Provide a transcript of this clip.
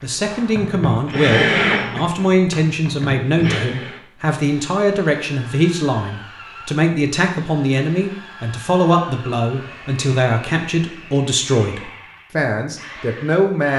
The second-in-command will, after my intentions are made known to him, have the entire direction of his line to make the attack upon the enemy and to follow up the blow until they are captured or destroyed. Fans that no man